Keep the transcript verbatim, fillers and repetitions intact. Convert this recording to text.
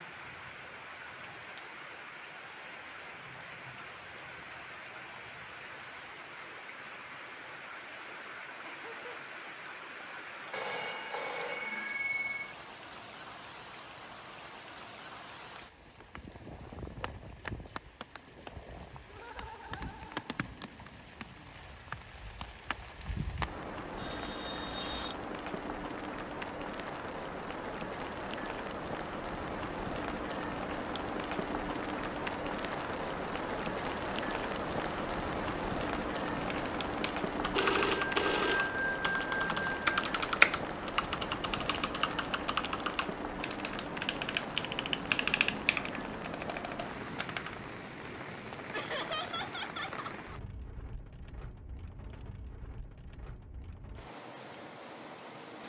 (no speech)